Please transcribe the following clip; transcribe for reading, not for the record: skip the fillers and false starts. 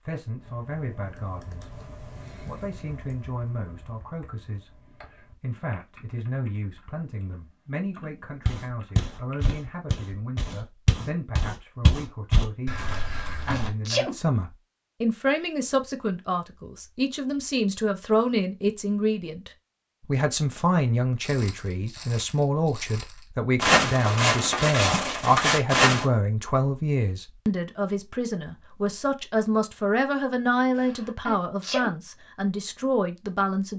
Pheasants are very bad gardeners. What they seem to enjoy most are crocuses. In fact, it is no use planting them. Many great country houses are only inhabited in winter, then perhaps for a week or two at Easter, and in the late summer. In framing the subsequent articles, each of them seems to have thrown in its ingredient. We had some fine young cherry trees in a small orchard that we cut down in despair after they had been growing 12 years. The standard of his prisoner were such as must forever have annihilated the power of France and destroyed the balance of